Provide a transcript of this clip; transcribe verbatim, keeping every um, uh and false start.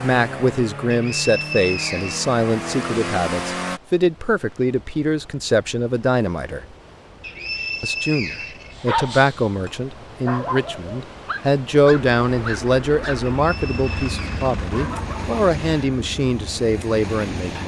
Mac, with his grim, set face and his silent, secretive habits, fitted perfectly to Peter's conception of a dynamiter. Junior, a tobacco merchant in Richmond, had Joe down in his ledger as a marketable piece of property or a handy machine to save labor and make